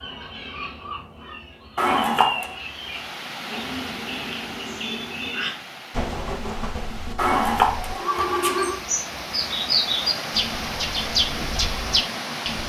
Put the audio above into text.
(no speech)